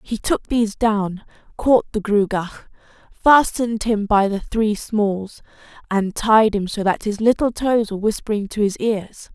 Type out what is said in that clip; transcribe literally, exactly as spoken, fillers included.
He took these down, caught the Gruagach, fastened him by the three smalls, and tied him so that his little toes were whispering to his ears.